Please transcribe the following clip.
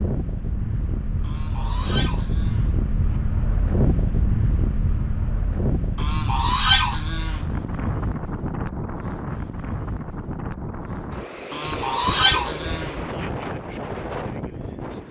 (no speech)